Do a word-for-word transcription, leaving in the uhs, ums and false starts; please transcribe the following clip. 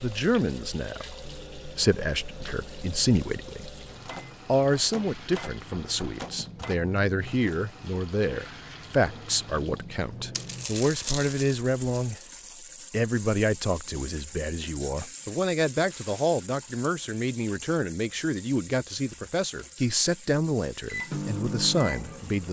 The Germans now, said Ashton-Kirk insinuatingly, are somewhat different from the Swedes. They are neither here nor there. Facts are what count. The worst part of it is, Revlong, everybody I talk to is as bad as you are. But when I got back to the hall, Doctor Mercer made me return and make sure that you had got to see the professor. He set down the lantern, and with a sign bade the